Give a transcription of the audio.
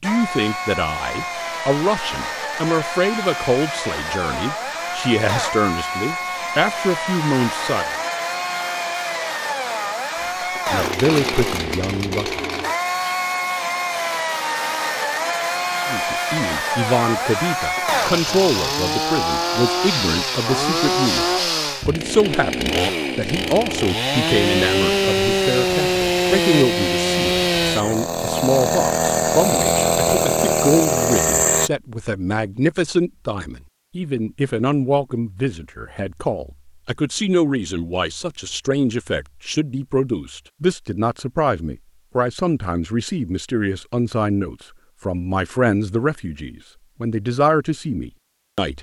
Do you think that I, a Russian, am afraid of a cold sleigh journey? She asked earnestly, after a few moments' silence. And a very pretty young Russian, Ivan Kadita, controller of the prison, was ignorant of the secret rule, but it so happened that he also became enamored of his fair captain. Breaking open the seal, found a small box, from which I took a thick gold ring set with a magnificent diamond. Even if an unwelcome visitor had called, I could see no reason why such a strange effect should be produced. This did not surprise me, for I sometimes receive mysterious unsigned notes from my friends the refugees when they desire to see me. Night,